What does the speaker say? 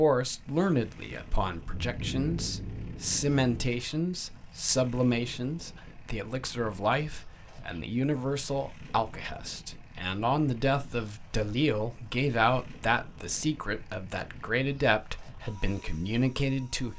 enforced learnedly upon projections, cementations, sublimations, the elixir of life, and the universal alkahest, and on the death of Delisle gave out that the secret of that great adept had been communicated to